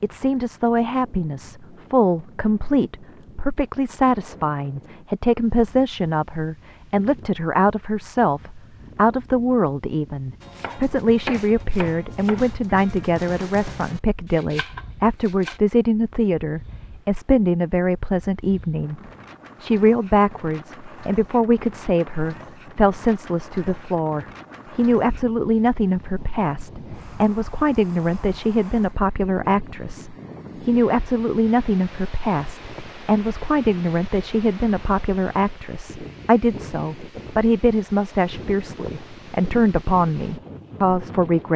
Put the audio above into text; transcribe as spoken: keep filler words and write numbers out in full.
It seemed as though a happiness, full, complete, perfectly satisfying, had taken possession of her and lifted her out of herself, out of the world even. Presently she reappeared, and we went to dine together at a restaurant in Piccadilly, afterwards visiting the theatre and spending a very pleasant evening. She reeled backwards, and before we could save her, fell senseless to the floor. He knew absolutely nothing of her past, and was quite ignorant that she had been a popular actress. He knew absolutely nothing of her past, and was quite ignorant that she had been a popular actress. I did so, but he bit his mustache fiercely, and turned upon me. Cause for regret.